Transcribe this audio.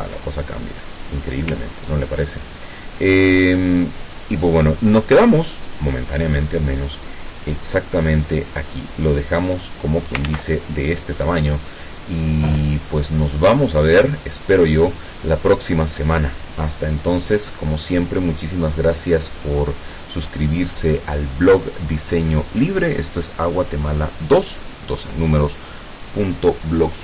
la cosa cambia increíblemente, ¿no le parece? Y pues bueno, nos quedamos momentáneamente al menos exactamente aquí, lo dejamos como quien dice de este tamaño, y pues nos vamos a ver, espero yo, la próxima semana. Hasta entonces, como siempre, muchísimas gracias por suscribirse al blog Diseño Libre. Esto es aguatemala2 números.blogspot.com.